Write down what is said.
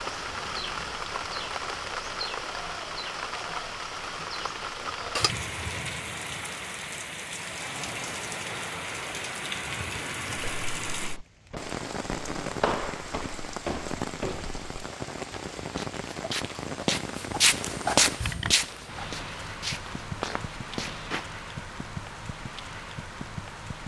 (no speech)